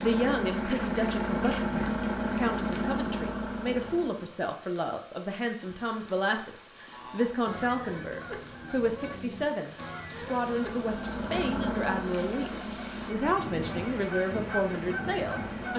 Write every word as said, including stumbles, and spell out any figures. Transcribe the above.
The young and pretty Duchess of Buckingham, Countess of Coventry, made a fool of herself for love of the handsome Thomas Bellasis, Viscount Falconberg, who was sixty-seven, squaddling to the west of Spain under Admiral Lee, without mentioning the reserve of four hundred sail,